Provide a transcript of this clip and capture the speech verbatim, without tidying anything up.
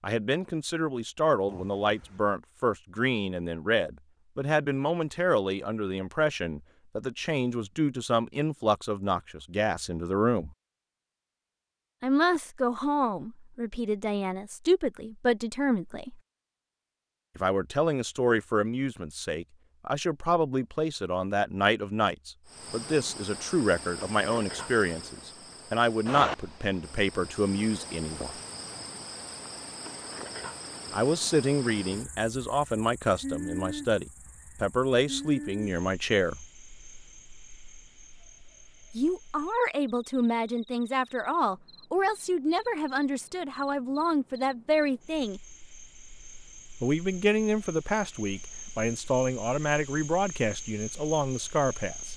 I had been considerably startled when the lights burnt first green and then red, but had been momentarily under the impression that the change was due to some influx of noxious gas into the room. "I must go home," repeated Diana, stupidly but determinedly. If I were telling a story for amusement's sake, I should probably place it on that night of nights, but this is a true record of my own experiences, and I would not put pen to paper to amuse anyone. I was sitting reading, as is often my custom, in my study. Pepper lay sleeping near my chair. "You are able to imagine things after all, or else you'd never have understood how I've longed for that very thing." Well, we've been getting them for the past week by installing automatic rebroadcast units along the SCAR paths.